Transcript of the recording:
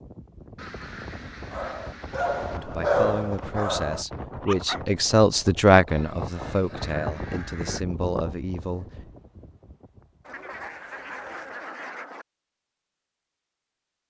By following the process which exalts the dragon of the folktale into the symbol of evil.